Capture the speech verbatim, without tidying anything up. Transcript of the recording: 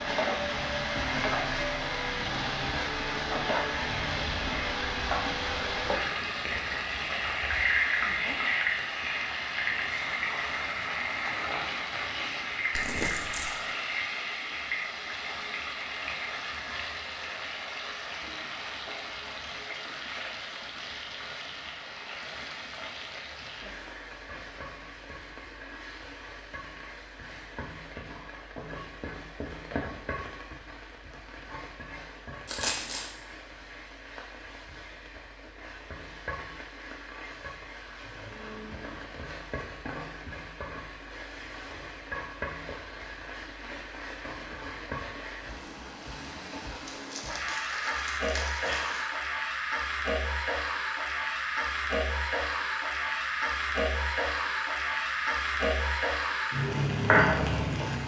(no speech)